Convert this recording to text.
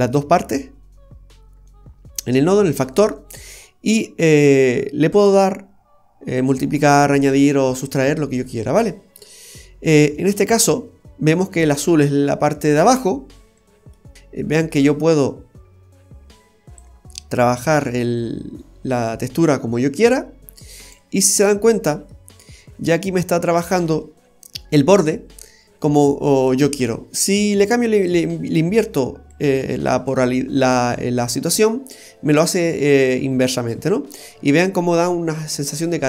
las dos partes en el nodo, en el factor, y le puedo dar multiplicar, añadir o sustraer lo que yo quiera, ¿vale? En este caso vemos que el azul es la parte de abajo. Vean que yo puedo trabajar la textura como yo quiera, y si se dan cuenta, ya aquí me está trabajando el borde como yo quiero. Si le cambio, le invierto la situación, me lo hace inversamente, ¿no? Y vean cómo da una sensación de